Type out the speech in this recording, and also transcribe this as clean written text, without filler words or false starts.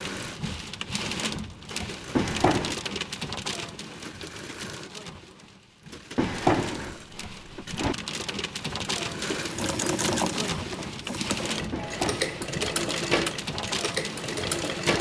(no speech)